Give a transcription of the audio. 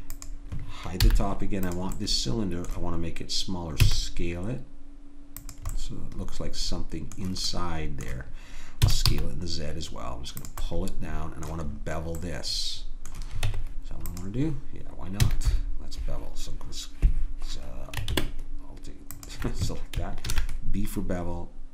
hide the top again. I want this cylinder, I want to make it smaller, scale it so it looks like something inside there. I'll scale it in the Z as well. I'm just going to pull it down, and I want to bevel this. Is that what I want to do? Yeah, why not? Let's bevel. So I'll do select that. B for bevel,